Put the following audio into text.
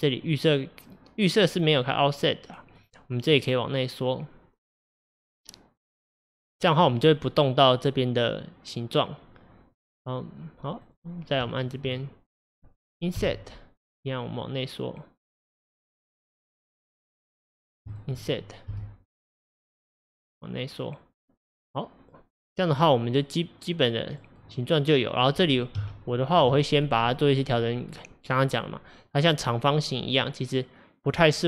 这里预设是没有开 offset 的，我们这里可以往内缩，这样的话我们就会不动到这边的形状。好，再来我们按这边 inset， 一样我们往内缩 ，inset， 往内缩。好，这样的话我们就基本的形状就有。然后这里我的话，我会先把它做一些调整，刚刚讲了嘛，它像长方形一样，其实不太适